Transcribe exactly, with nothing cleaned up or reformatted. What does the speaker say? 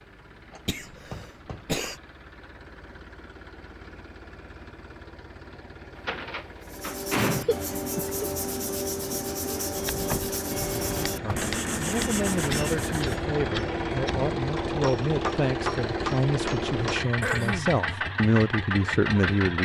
recommended another to your favor, I ought not to omit thanks for the kindness which you have shown to myself. Humility to be certain that he would